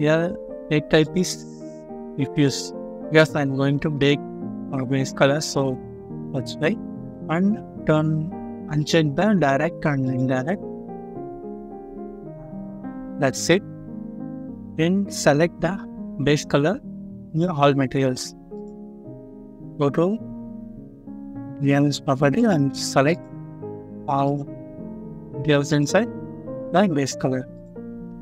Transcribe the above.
Here egg type is diffuse because I'm going to bake base color, so that's why. And uncheck the direct and indirect. That's it. Then select the base color in all materials. Go to VMS property and select all details inside the base color.